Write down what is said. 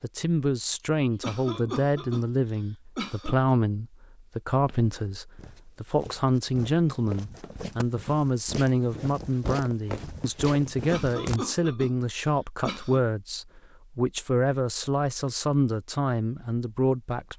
The timbers strain to hold the dead and the living, the ploughmen, the carpenters, the fox-hunting gentlemen, and the farmers smelling of mutton brandy, join together in syllabing the sharp-cut words, which forever slice asunder time and the broad-backed